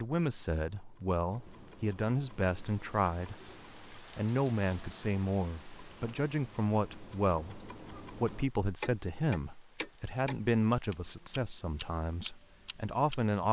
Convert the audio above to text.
Wemyss said, well, he had done his best and tried, and no man could say more. But judging from what people had said to him, it hadn't been much of a success sometimes, and often